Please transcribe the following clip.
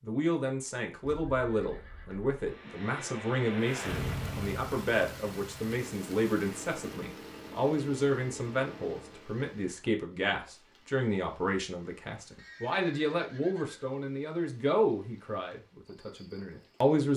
The wheel then sank little by little, and with it the massive ring of masonry, on the upper bed of which the masons labored incessantly, always reserving some vent holes to permit the escape of gas during the operation of the casting. "Why did you let Wolverstone and the others go?" he cried, with a touch of bitterness. "Always